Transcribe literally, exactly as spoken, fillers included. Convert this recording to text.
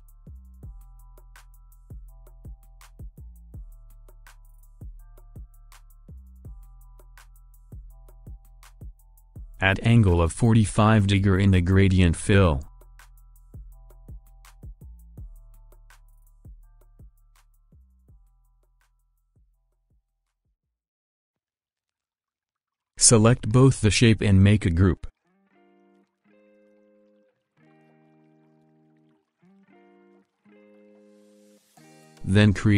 At angle of forty-five degrees in the gradient fill. Select both the shape and make a group. Then create